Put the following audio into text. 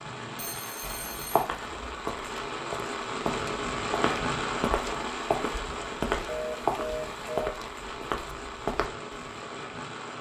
(no speech)